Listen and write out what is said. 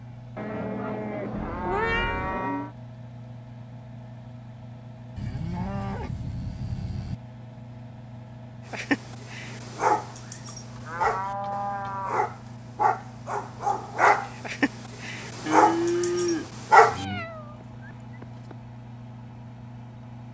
(no speech)